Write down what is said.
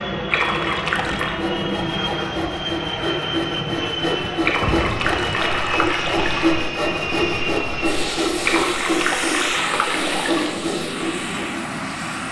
(no speech)